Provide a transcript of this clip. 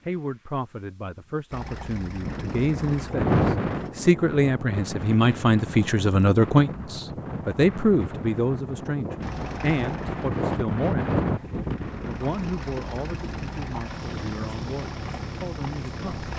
Hayward profited by the first opportunity to gaze in his face, secretly apprehensive he might find the features of another acquaintance, but they proved to be those of a stranger, and, what was still more inexplicable, of one who bore all the distinctive marks of a Huron warrior, told him to come.